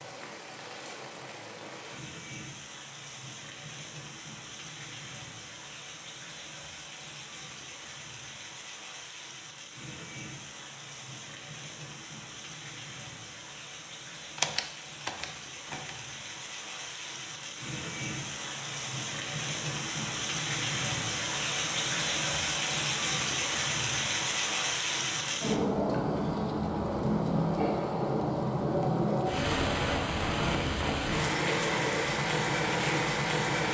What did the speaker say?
(no speech)